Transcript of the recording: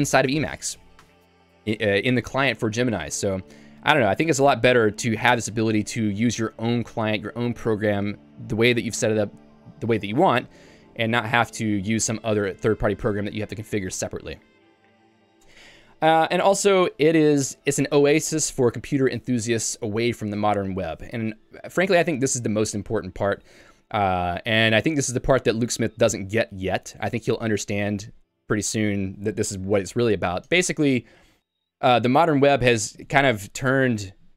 inside of Emacs in the client for Gemini. So I don't know. I think it's a lot better to have this ability to use your own client, your own program, the way that you've set it up, the way that you want, and not have to use some other third-party program that you have to configure separately. And also, it's an oasis for computer enthusiasts away from the modern web. And frankly, I think this is the most important part. And I think this is the part that Luke Smith doesn't get yet. I think he'll understand pretty soon that this is what it's really about. Basically, the modern web has kind of turned